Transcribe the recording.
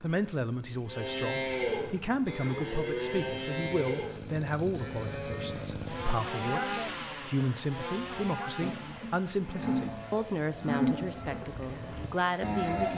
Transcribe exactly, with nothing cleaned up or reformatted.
The mental element is also strong. He can become a good public speaker, for he will then have all the qualifications: powerful voice, human sympathy, democracy, and simplicity. Old nurse mounted her spectacles, glad of the invitation.